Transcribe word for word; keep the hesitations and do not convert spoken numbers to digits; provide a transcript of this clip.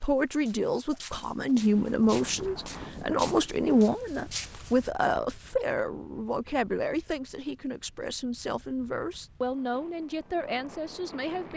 Poetry deals with common human emotions, and almost anyone with a fair vocabulary thinks that he can express himself in verse. Well known, and yet their ancestors may have been